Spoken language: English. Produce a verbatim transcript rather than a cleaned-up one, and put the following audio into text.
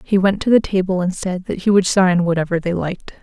He went to the table and said that he would sign whatever they liked.